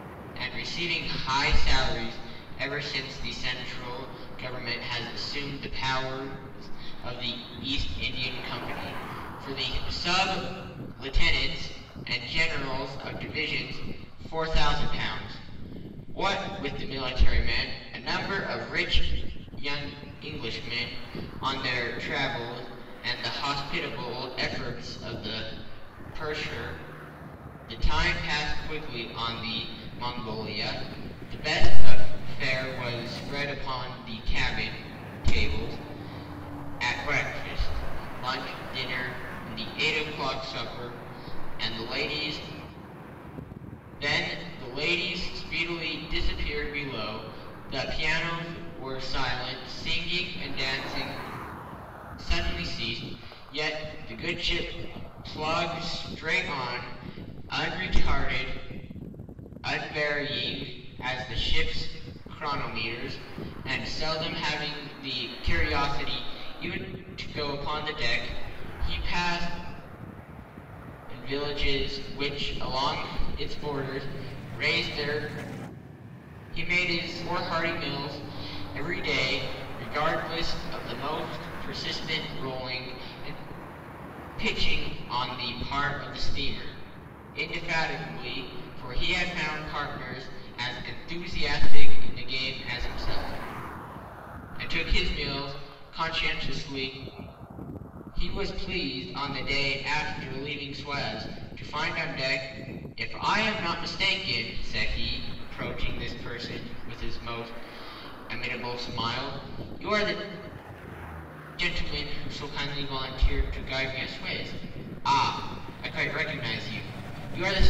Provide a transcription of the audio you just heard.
and receiving high salaries ever since the central government has assumed the powers of the East Indian Company. For the sub-lieutenants and generals of divisions, £4,000. What with the military men, a number of rich young Englishmen on their travels, and the hospitable efforts of the purser, the time passed quickly on the Mongolia. The best of fare was spread upon the cabin tables at breakfast, lunch, dinner, and the 8 o'clock supper, and the ladies. Then the ladies speedily disappeared below. The pianos were silent, singing and dancing suddenly ceased, yet the good ship plugged straight on, unretarded, unvarying as the ship's chronometers, and seldom having the curiosity even to go upon the deck. He passed villages which, along its borders, raised their. He made his 4 hearty meals every day, regardless of the most persistent rolling and pitching on the part of the steamer. Indefatigably, for he had found partners as enthusiastic in the game as himself, and took his meals conscientiously. He was pleased on the day after leaving Suez to find on deck, "If I am not mistaken," said he, approaching this person with his most amiable smile, "you are the gentleman who so kindly volunteered to guide me at Suez. Ah, I quite recognize you. You are the